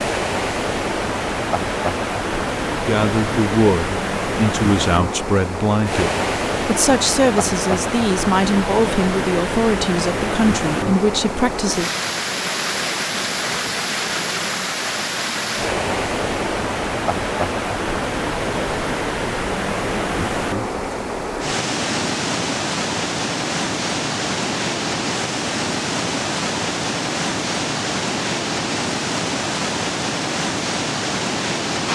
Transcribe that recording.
Gathered the wood into his outspread blanket. But such services as these might involve him with the authorities of the country in which he practices.